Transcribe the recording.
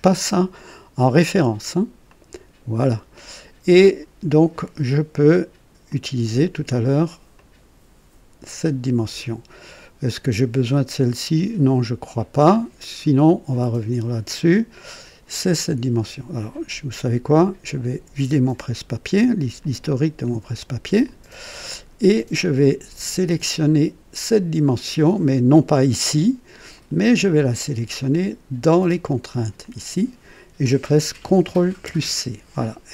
passe en référence. Voilà. Et donc, je peux utiliser tout à l'heure cette dimension. Est-ce que j'ai besoin de celle-ci? Non, je ne crois pas. Sinon, on va revenir là-dessus. C'est cette dimension. Alors, vous savez quoi? Je vais vider mon presse-papier, l'historique de mon presse-papier. Et je vais sélectionner cette dimension, mais non pas ici, mais je vais la sélectionner dans les contraintes, ici. Et je presse CTRL plus C. Voilà.